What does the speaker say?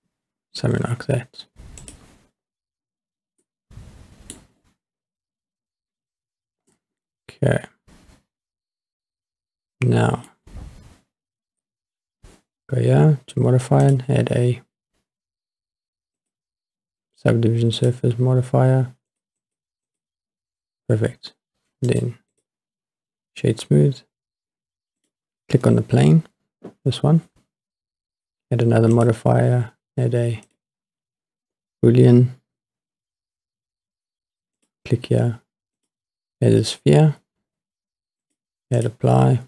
7 like that. Okay. Now go here to modify and add a subdivision surface modifier. Perfect. Then shade smooth. Click on the plane, this one. Add another modifier. Add a boolean. Click here. Add a sphere. Add apply.